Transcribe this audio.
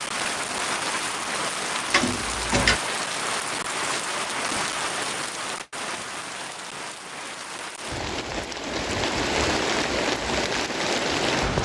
(no speech)